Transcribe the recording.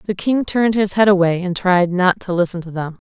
The king turned his head away and tried not to listen to them.